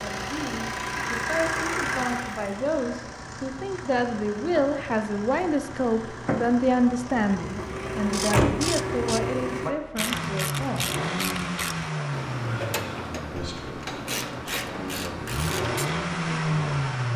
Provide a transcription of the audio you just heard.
The price is advanced by those who think that the will has a wider scope than the understanding, and that therefore it is different for all.